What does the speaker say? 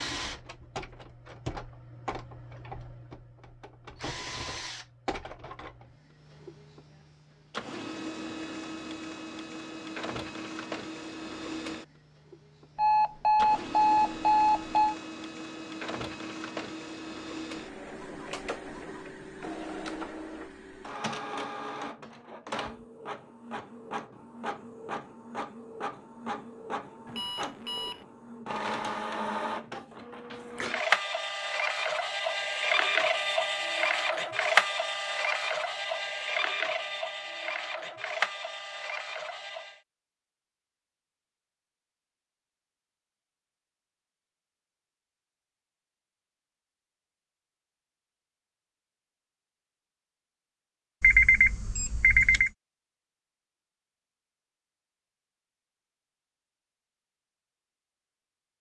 (no speech)